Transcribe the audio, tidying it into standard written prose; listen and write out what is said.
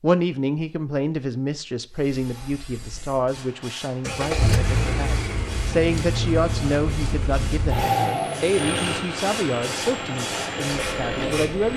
One evening he complained of his mistress praising the beauty of the stars which were shining brightly over her head, saying that she ought to know he could not give them to her. Hey, leave me 2 Savoyards, soak to me, and that is what I do every